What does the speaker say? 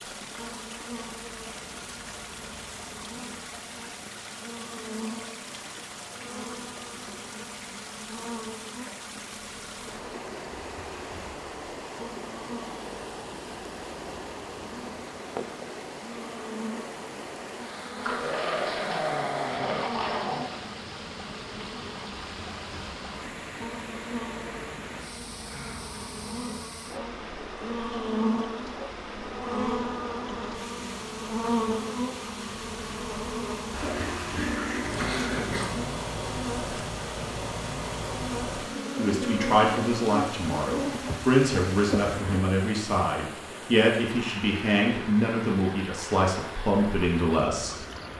Who is to be tried for his life tomorrow. Friends have risen up for him on every side. Yet, if he should be hanged, none of them will eat a slice of plum pudding the less.